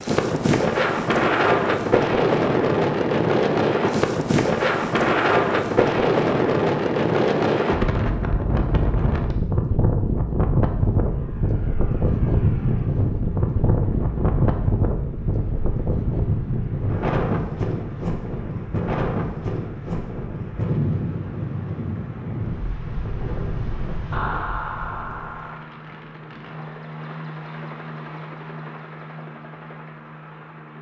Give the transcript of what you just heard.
(no speech)